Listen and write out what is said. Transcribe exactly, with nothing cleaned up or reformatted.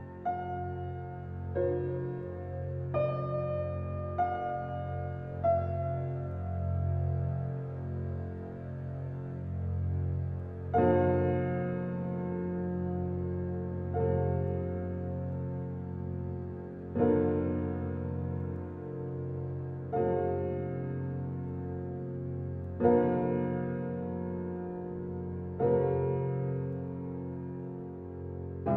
(no speech)